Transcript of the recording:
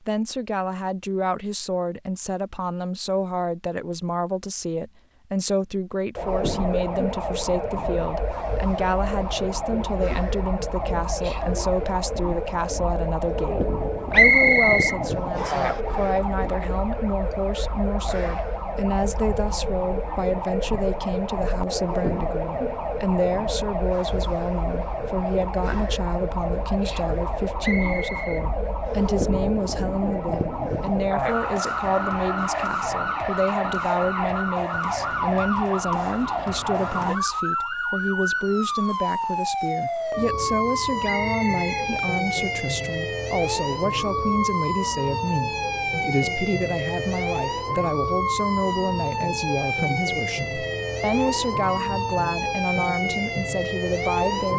Then Sir Galahad drew out his sword, and set upon them so hard that it was marvel to see it, and so through great force he made them to forsake the field; and Galahad chased them till they entered into the castle, and so passed through the castle at another gate. I will well, said Sir Launcelot, for I have neither helm, nor horse, nor sword. And as they thus rode, by adventure they came to the house of Brandegore, and there Sir Bors was well known, for he had gotten a child upon the king's daughter 15 years afore, and his name was Helin le Blank, and therefore is it called the Maiden's Castle, for they have devoured many maidens. And when he was unarmed he stood upon his feet, for he was bruised in the back with a spear. Yet so as Sir Galleron might, he armed Sir Tristram. Also, what shall queens and ladies say of me? It is pity that I have my life, that I will hold so noble a knight as ye are from his worship. Then was Sir Galahad glad, and unarmed him, and said he would abide there